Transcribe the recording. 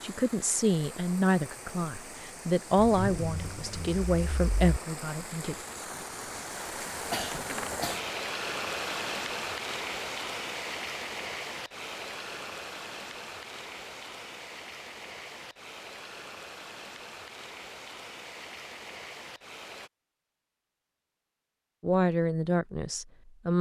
She couldn't see, and neither could Clive, that all I wanted was to get away from everybody and get... wider in the darkness.